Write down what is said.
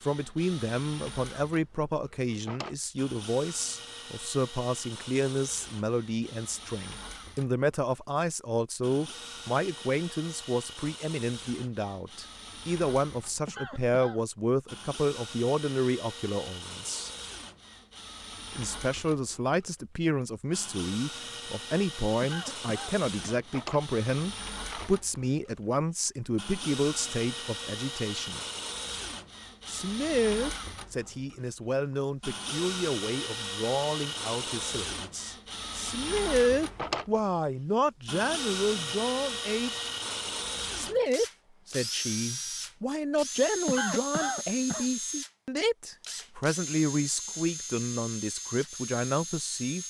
from between them upon every proper occasion issued a voice of surpassing clearness, melody and strength. In the matter of eyes also, my acquaintance was preeminently endowed. Either one of such a pair was worth a couple of the ordinary ocular organs. In special, the slightest appearance of mystery, of any point I cannot exactly comprehend, puts me at once into a pitiable state of agitation. "Smith," said he in his well-known peculiar way of drawling out his syllables. "Smith? Why, not General John H. Smith?" said she. "Why not General John A.B.C. It?" Presently re-squeaked the nondescript, which I now perceived